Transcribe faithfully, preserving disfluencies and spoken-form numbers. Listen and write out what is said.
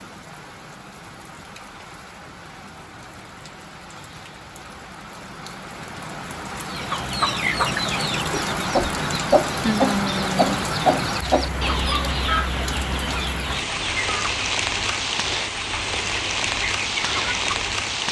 (no speech)